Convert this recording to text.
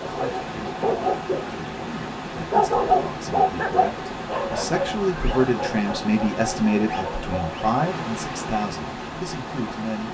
That's not approximately correct. Sexually perverted tramps may be estimated at between 5,000 and 6,000. This includes men